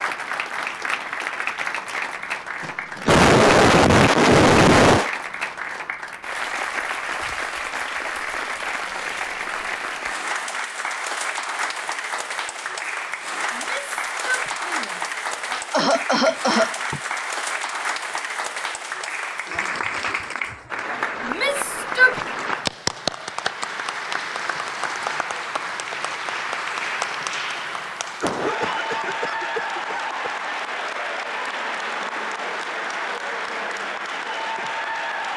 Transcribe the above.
(no speech)